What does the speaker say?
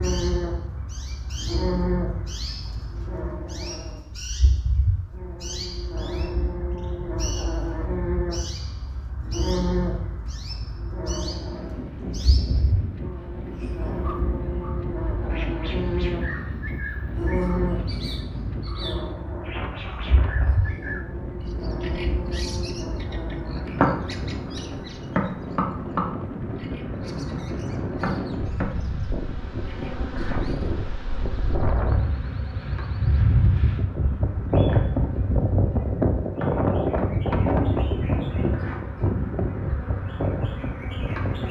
(no speech)